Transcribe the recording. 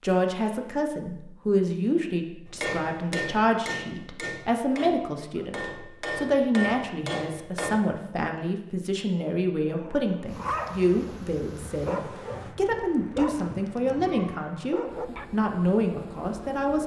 George has a cousin who is usually described in the charge sheet as a medical student, so that he naturally has a somewhat family, physicianary way of putting things. You, they would say, get up and do something for your living, can't you? Not knowing, of course, that I was